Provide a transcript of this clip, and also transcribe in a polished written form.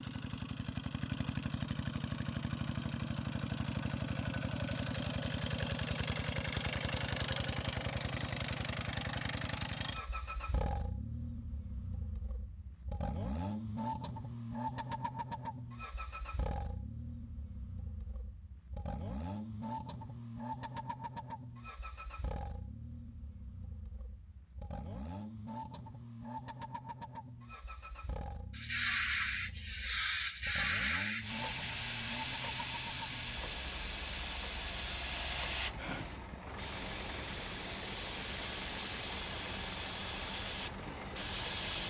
(no speech)